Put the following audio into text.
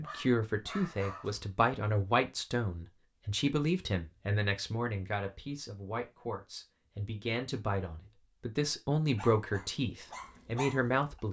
cure for toothache was to bite on a white stone, and she believed him, and the next morning got a piece of white quartz and began to bite on it. But this only broke her teeth and made her mouth bleed.